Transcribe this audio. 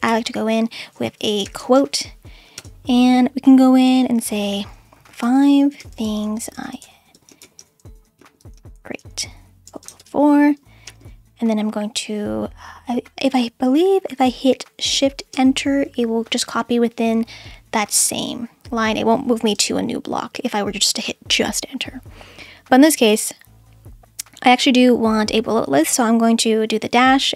I like to go in with a quote, and we can go in and say 5 things I great for, and then I'm going to if I hit Shift Enter, it will just copy within that same line. It won't move me to a new block if I were just to hit just Enter. But in this case, I actually do want a bullet list, so I'm going to do the dash